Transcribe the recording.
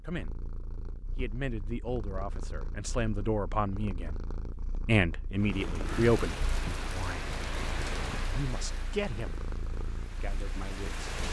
"Come in," he admitted the older officer, and slammed the door upon me again. And immediately reopened. "Why? You must get him," gathered my wits.